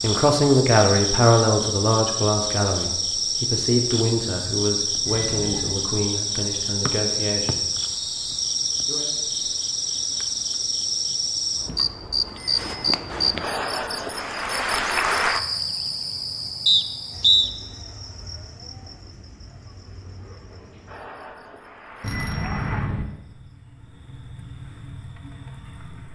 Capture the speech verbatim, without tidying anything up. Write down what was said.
In crossing the gallery parallel to the large glass gallery, he perceived De Winter, who was waiting until the Queen had finished her negotiation.